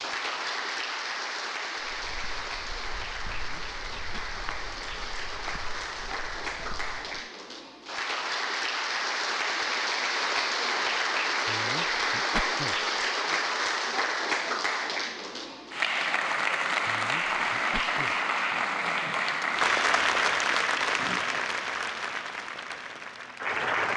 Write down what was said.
(no speech)